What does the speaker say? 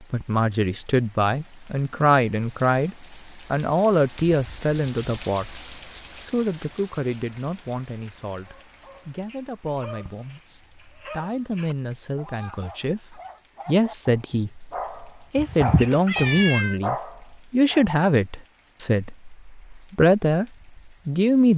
But Margery stood by and cried, and all her tears fell into the pot, so that the cookery did not want any salt. "Gathered up all my bones, tied them in a silk handkerchief." "Yes," said he, "if it belonged to me only, you should have it," said. "Brother, give me